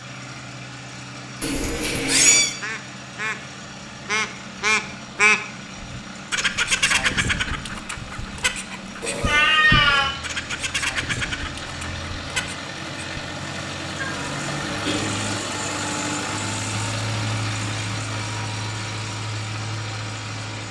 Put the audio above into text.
(no speech)